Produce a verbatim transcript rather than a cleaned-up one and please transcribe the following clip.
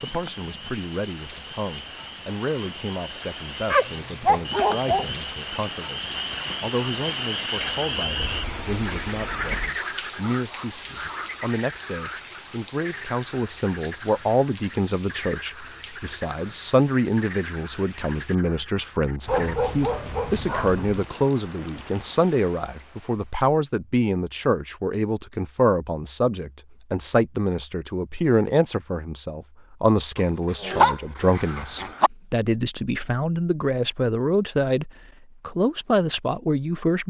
The Parson was pretty ready with the tongue, and rarely came off second best when his opponents dragged him into a controversy, although his arguments were called by them, when he was not present, mere fusti. On the next day, in grave council assembled were all the deacons of the church, besides sundry individuals who had come as the minister's friends or healers. This occurred near the close of the week, and Sunday arrived before the powers that be in the church were able to confer upon the subject, and cite the minister to appear and answer for himself on the scandalous charge of drunkenness. That it is to be found in the grass by the roadside, close by the spot where you first